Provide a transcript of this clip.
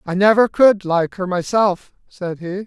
"I never could like her myself," said he.